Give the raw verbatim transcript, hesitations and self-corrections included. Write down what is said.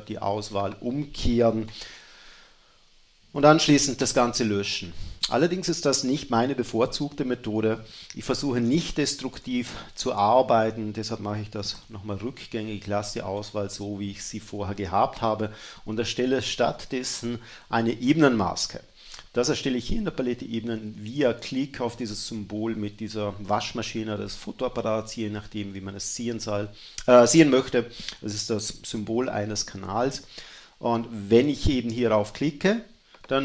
die Auswahl umkehren und anschließend das Ganze löschen. Allerdings ist das nicht meine bevorzugte Methode. Ich versuche nicht destruktiv zu arbeiten, deshalb mache ich das nochmal rückgängig, lasse die Auswahl so, wie ich sie vorher gehabt habe und erstelle stattdessen eine Ebenenmaske. Das erstelle ich hier in der Palette Ebenen via Klick auf dieses Symbol mit dieser Waschmaschine oder des Fotoapparats, je nachdem, wie man es sehen, soll, äh, sehen möchte. Das ist das Symbol eines Kanals. Und wenn ich eben hierauf klicke,